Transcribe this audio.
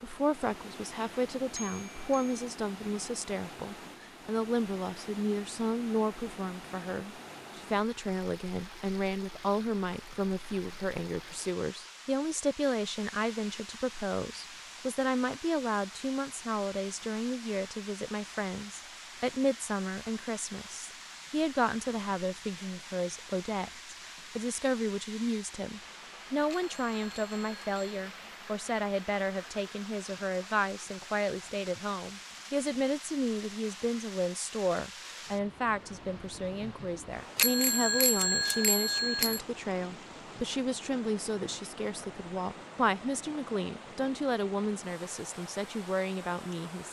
Before Freckles was halfway to the town, poor Mrs. Duncan was hysterical, and the Limberlosts had neither sung nor performed for her. She found the trail again, and ran with all her might from a few of her angry pursuers. The only stipulation I ventured to propose was that I might be allowed 2 months' holidays during the year to visit my friends, at midsummer and Christmas. He had got into the habit of thinking of her as Odette, a discovery which had amused him. No one triumphed over my failure, or said I had better have taken his or her advice and quietly stayed at home. He has admitted to me that he has been to Lynn's store, and in fact has been pursuing inquiries there. Leaning heavily on it, she managed to return to the trail, but she was trembling so that she scarcely could walk. "Why, Mr. McLean, don't you let a woman's nervous system set you worrying about me," he